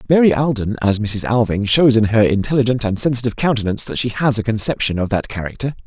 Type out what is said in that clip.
Mary Alden, as Mrs. Alving, shows in her intelligent and sensitive countenance that she has a conception of that character.